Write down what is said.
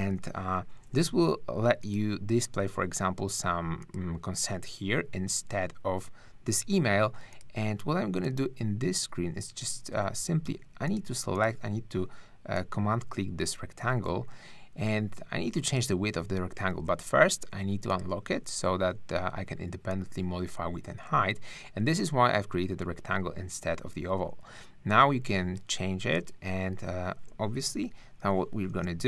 And this will let you display, for example, some consent here instead of this email. And what I'm going to do in this screen is just simply, I need to command click this rectangle, and I need to change the width of the rectangle. But first, I need to unlock it so that I can independently modify width and height. And this is why I've created the rectangle instead of the oval. Now you can change it, and obviously, now what we're going to